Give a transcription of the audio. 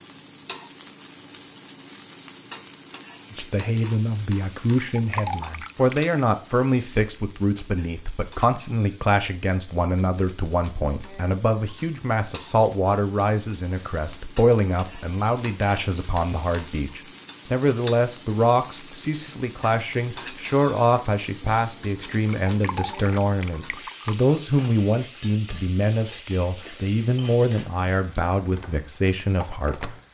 the haven of the Akrushan headland. For they are not firmly fixed with roots beneath, but constantly clash against one another to one point, and above a huge mass of salt water rises in a crest, boiling up, and loudly dashes upon the hard beach. Nevertheless, the rocks, ceaselessly clashing, shore off as she passed the extreme end of the stern ornament. For those whom we once deemed to be men of skill, they even more than I are bowed with vexation of heart.